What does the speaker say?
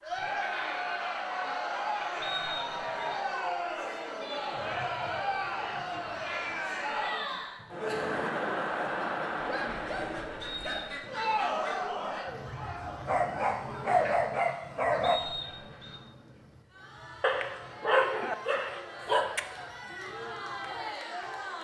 (no speech)